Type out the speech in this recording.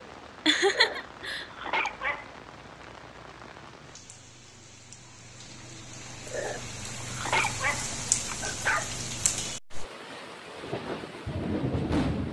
(no speech)